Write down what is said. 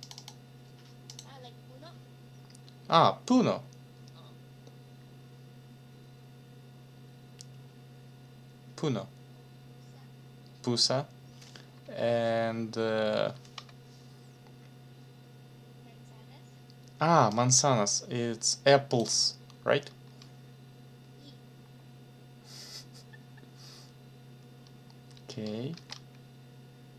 Like Puno? Puno. Puno. Pusa. And manzanas. It's apples, right? Okay.